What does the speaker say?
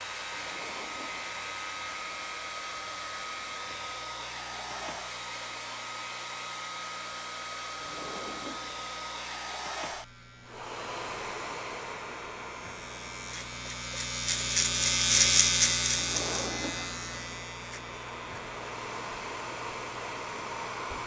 (no speech)